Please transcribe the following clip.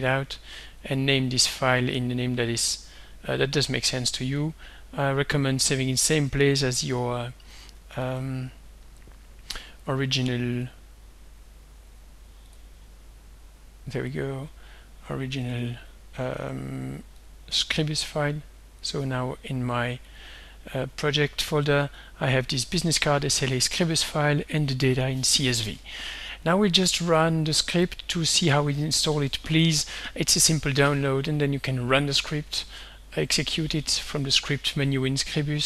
out and name this file in the name that is that does make sense to you. I recommend saving in the same place as your original, there we go, original Scribus file. So now in my project folder I have this business card SLA Scribus file and the data in CSV. Now we just run the script to see how we install it, please. It's a simple download, and then you can run the script, execute it from the script menu in Scribus.